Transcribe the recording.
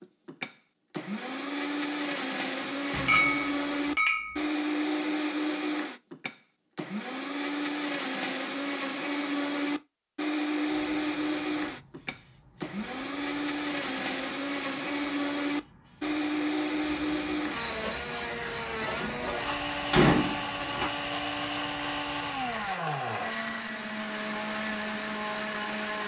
(no speech)